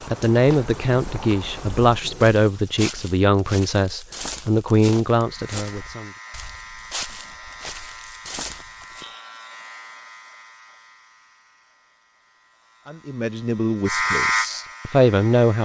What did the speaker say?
At the name of the Count de Guiche, a blush spread over the cheeks of the young princess, and the queen glanced at her with some... unimaginable whispers. Favor, know how